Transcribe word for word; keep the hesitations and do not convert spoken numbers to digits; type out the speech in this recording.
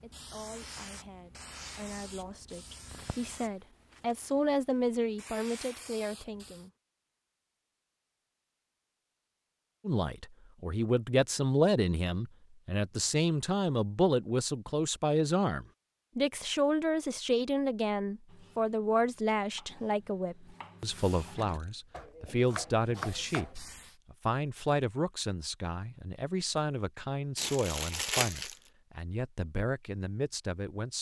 It's all I had, and I'd lost it, he said, as soon as the misery permitted clear thinking. Moonlight, or he would get some lead in him, and at the same time a bullet whistled close by his arm. Dick's shoulders straightened again, for the words lashed like a whip. It was full of flowers, the fields dotted with sheep, a fine flight of rooks in the sky, and every sign of a kind soil and climate, and yet the barrack in the midst of it went